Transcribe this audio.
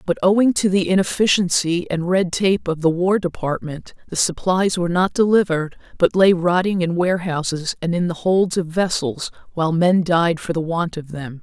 But owing to the inefficiency and red tape of the War Department, the supplies were not delivered, but lay rotting in warehouses and in the holds of vessels, while men died for the want of them.